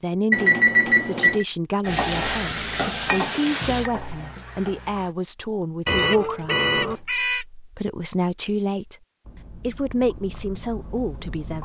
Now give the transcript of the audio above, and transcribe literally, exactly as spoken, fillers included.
Then indeed, the tradition gallantly upheld, they seized their weapons and the air was torn with the war cry. But it was now too late. It would make me seem so old to be their